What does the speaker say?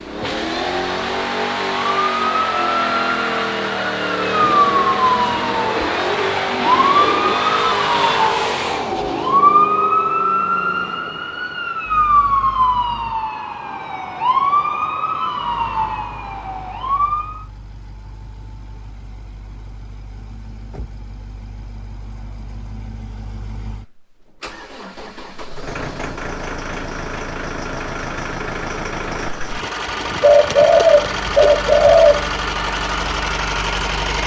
(no speech)